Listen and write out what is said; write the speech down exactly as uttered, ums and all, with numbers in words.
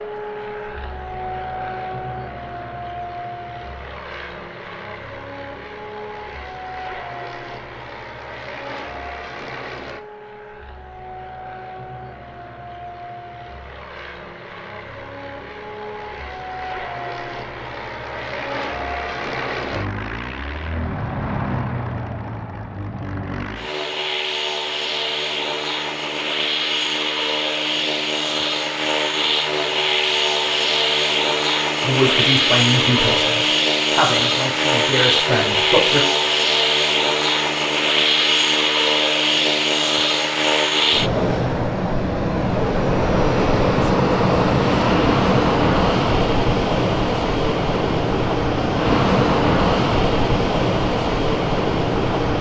Was produced by Newton Coulter, having, like my dearest friend, Doctor